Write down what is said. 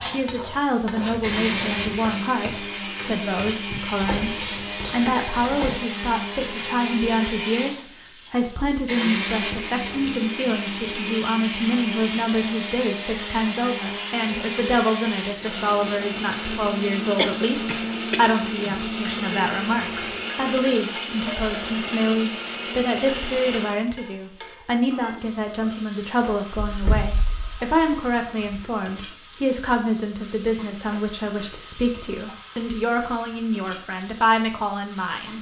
"He is the child of a noble nature and a warm heart," said Rose, coloring, "and that power which has thought fit to try him beyond his years, has planted in his breast affections and feelings which will do honor to many who have numbered his days 6 times over; and as the devil's in it if this Oliver is not 12 years old at least, I don't see the application of that remark." "I believe," interposed Miss Maylie, "that at this period of our interview I need not give that gentleman the trouble of going away. If I am correctly informed, he is cognizant of the business on which I wish to speak to you." "And you're calling in your friend, if I may call in mine.